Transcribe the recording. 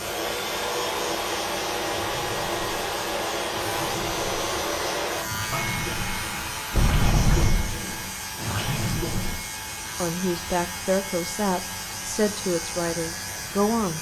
On whose back Ferko sat, said to its rider, "Go on."